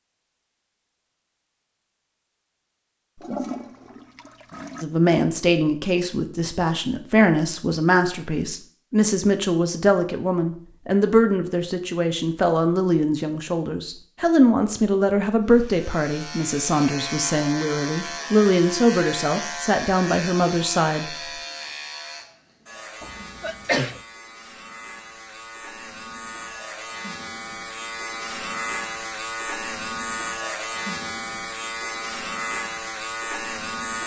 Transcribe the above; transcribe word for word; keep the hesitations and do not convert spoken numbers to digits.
of a man stating a case with dispassionate fairness was a masterpiece. Missus Mitchell was a delicate woman, and the burden of their situation fell on Lillian's young shoulders. "Helen wants me to let her have a birthday party," Missus Saunders was saying wearily. Lillian sobered herself, sat down by her mother's side.